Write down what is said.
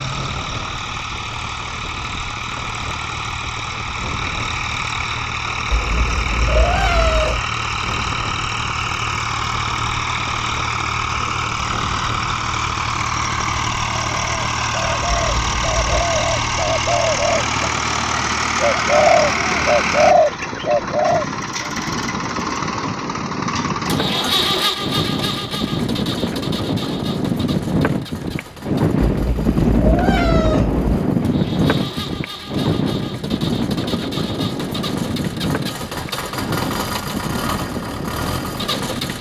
(no speech)